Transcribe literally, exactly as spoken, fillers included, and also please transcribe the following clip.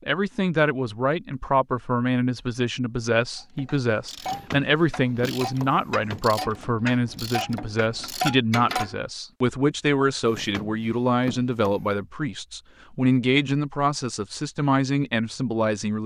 Everything that it was right and proper for a man in his position to possess, he possessed, and everything that it was not right and proper for a man in his position to possess, he did not possess. With which they were associated were utilized and developed by the priests when engaged in the process of systemizing and symbolizing religion.